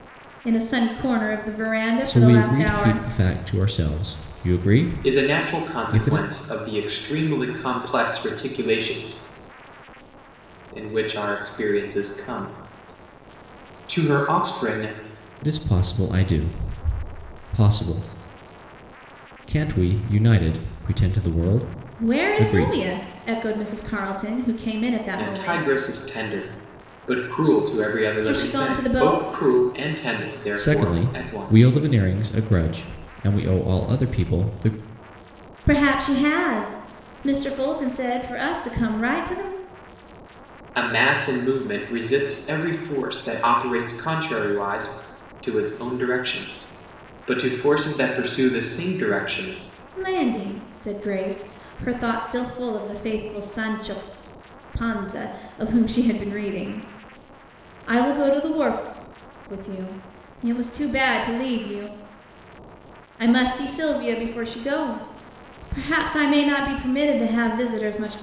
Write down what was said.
in a sunny corner of the veranda for the last hour. So we agree to keep the fact to ourselves. You agree? Is a natural consequence of the extremely complex reticulations in which our experiences come. To her offspring... It is possible I do. Possible. Can't we, united, pretend to the world? Where is Sylvia? Echoed Mrs. Carleton, who came in at that moment. Tigress is tender, but cruel to every other living thing. Gone to the boat? Both cruel and tender, therefore, secondly, at once. We owe the Venerians a grudge, and we owe all other people the... Perhaps she has. Mr. Fulton said for us to come right to them. A mass in movement resists every force that operates contrariwise to its own direction, but to forces that pursue the same direction. Landing, said Grace, her thoughts still full of the faithful Sancho Panza, of whom she had been reading. I will go to the wharf with you. It was too bad to leave you. I must see Sylvia before she goes. Perhaps I may not be permitted to have visitors much